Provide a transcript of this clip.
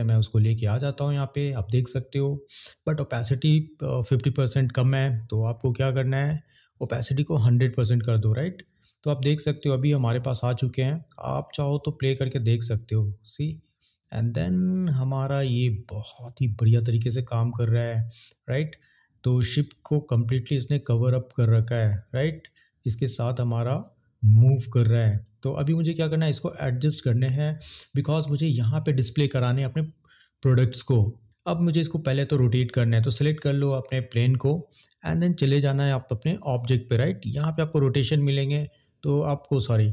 मैं उसको लेके आ जाता हूँ यहाँ पे, आप देख सकते हो। बट ओपेसिटी 50% कम है, तो आपको क्या करना है, ओपेसिटी को 100% कर दो, राइट। तो आप देख सकते हो अभी हमारे पास आ चुके हैं, आप चाहो तो प्ले करके देख सकते हो, सी। एंड देन हमारा ये बहुत ही बढ़िया तरीके से काम कर रहा है, राइट। तो शिप को कम्प्लीटली इसने कवर अप कर रखा है, राइट। इसके साथ हमारा मूव कर रहा है। तो अभी मुझे क्या करना है, इसको एडजस्ट करने हैं, बिकॉज मुझे यहाँ पे डिस्प्ले कराने अपने प्रोडक्ट्स को। अब मुझे इसको पहले तो रोटेट करना है, तो सिलेक्ट कर लो अपने प्लेन को एंड देन चले जाना है आप अपने ऑब्जेक्ट पे, राइट। यहाँ पे आपको रोटेशन मिलेंगे, तो आपको